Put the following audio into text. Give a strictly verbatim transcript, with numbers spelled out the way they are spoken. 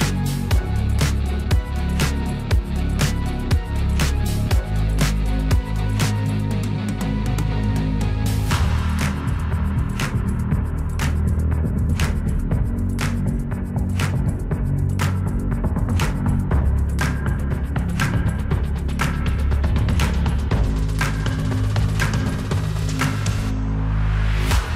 (no speech)